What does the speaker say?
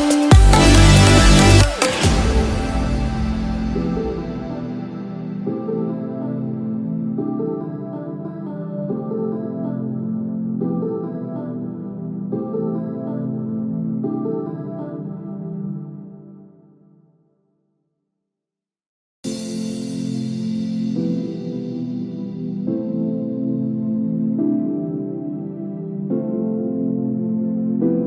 (no speech)